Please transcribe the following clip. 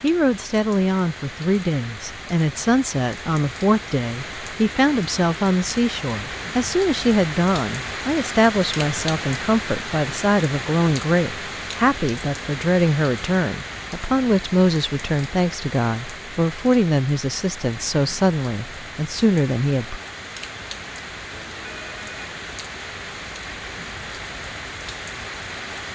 He rode steadily on for 3 days, and at sunset on the 4th day, he found himself on the seashore. As soon as she had gone, I established myself in comfort by the side of a glowing grate, happy but for dreading her return, upon which Moses returned thanks to God for affording them his assistance so suddenly and sooner than he had promised.